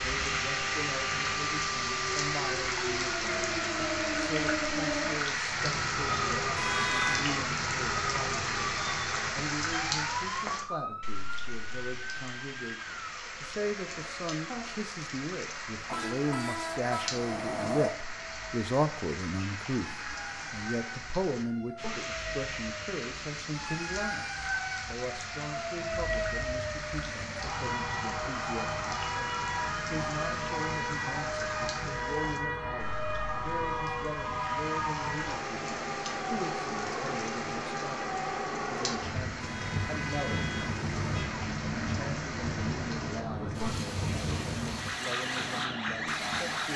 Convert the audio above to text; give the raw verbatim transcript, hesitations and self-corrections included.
platitudes where they congregate to say that the son kisses lips with low mustachioed lip is awkward and uncouth, and yet the poem in which the expression occurs has some pretty lines. Though a staunch Republican, Mister Keating, according to the Ecclesiastes, is not ashamed of his ancestors, but William of Holland, buried his relatives lower than the English, who would see the poet in Scotland, with enchantment and melody, enchanted and the moon lies, and the flowing of the moonlight,